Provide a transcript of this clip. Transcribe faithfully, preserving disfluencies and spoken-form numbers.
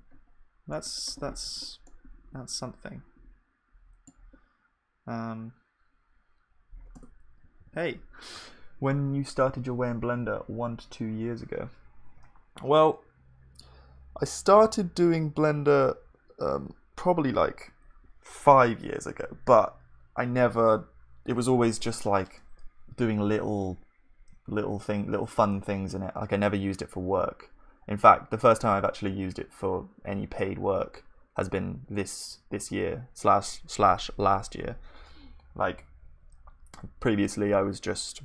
That's that's that's something. Um. Hey, when you started your way in Blender one to two years ago. Well, I started doing Blender um, probably like five years ago, but I never. It was always just like doing little, little thing, little fun things in it. Like I never used it for work. In fact, the first time I've actually used it for any paid work has been this this year slash slash last year. Like previously, I was just